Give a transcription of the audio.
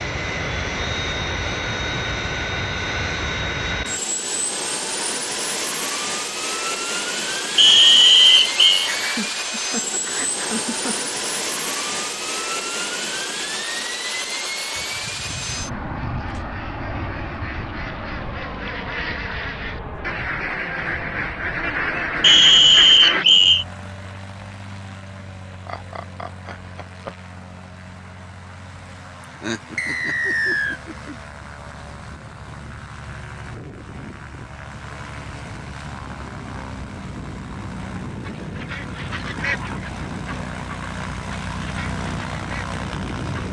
(no speech)